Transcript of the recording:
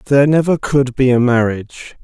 There never could be a marriage.